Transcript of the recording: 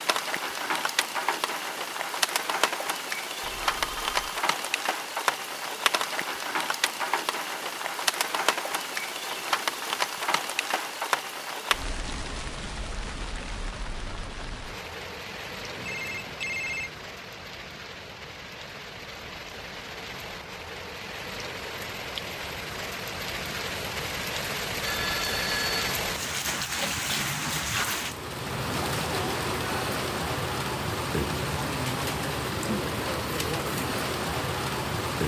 (no speech)